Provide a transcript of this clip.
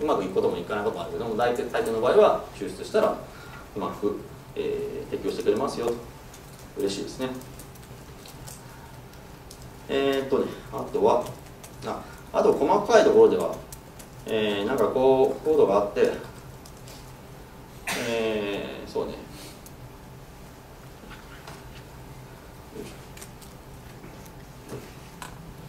うまくいくこともいかないこともあるけども、大抵の場合は抽出したらうまく、適用してくれますよと。嬉しいですね。あと細かいところでは、なんかこうコードがあって、そうね、